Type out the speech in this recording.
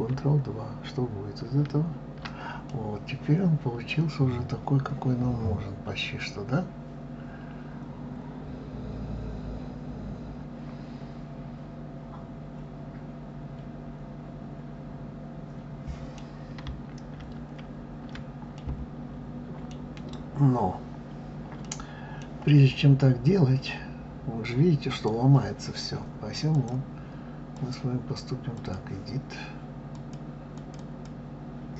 Ctrl-2, что будет из этого? Вот, теперь он получился уже такой, какой нам нужен, почти что, да? Но прежде чем так делать, вы же видите, что ломается все. Посему мы с вами поступим так. Edit.